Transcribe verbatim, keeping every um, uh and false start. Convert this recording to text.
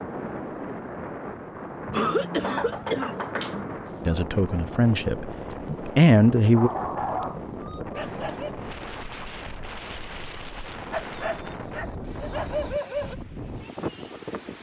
as a token of friendship. And he would...